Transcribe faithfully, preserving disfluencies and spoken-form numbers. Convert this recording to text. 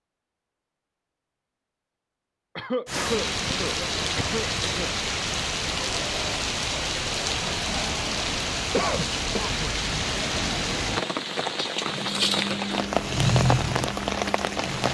(no speech)